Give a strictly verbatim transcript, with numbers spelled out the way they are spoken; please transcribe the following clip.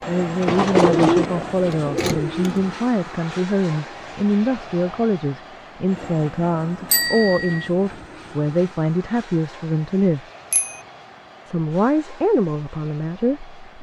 Over reasonable leadership of following operations in quiet country homes, in industrial colleges, in small towns, or, in short, where they find it happiest for them to live. Some wise animal upon the matter